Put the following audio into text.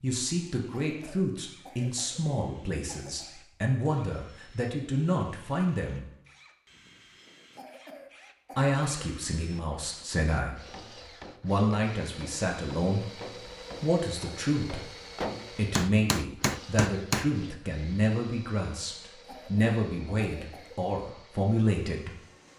You seek the great truths in small places and wonder that you do not find them. I ask you, Singing Mouse, said I, one night as we sat alone, what is the truth? It may be that the truth can never be grasped, never be weighed or formulated.